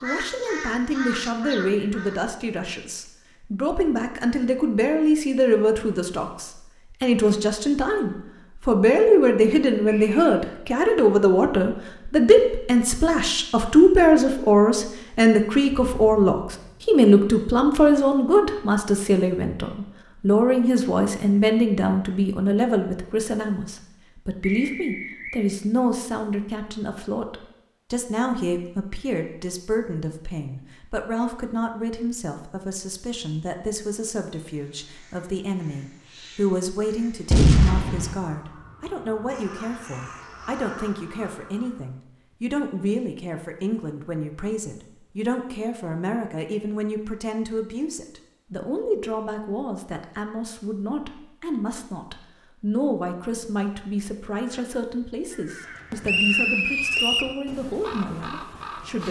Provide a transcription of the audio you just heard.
Rushing and panting, they shoved their way into the dusty rushes, groping back until they could barely see the river through the stalks. And it was just in time, for barely were they hidden when they heard, carried over the water, the dip and splash of 2 pairs of oars and the creak of oarlocks. "He may look too plump for his own good," Master Cele went on, lowering his voice and bending down to be on a level with Chrysolamus. "But believe me, there is no sounder captain afloat." Just now he appeared disburdened of pain, but Ralph could not rid himself of a suspicion that this was a subterfuge of the enemy, who was waiting to take him off his guard. "I don't know what you care for. I don't think you care for anything. You don't really care for England when you praise it. You don't care for America even when you pretend to abuse it." The only drawback was that Amos would not, and must not, know why Chris might be surprised at certain places. Is that these are the bricks brought over in the hold, my lad. Should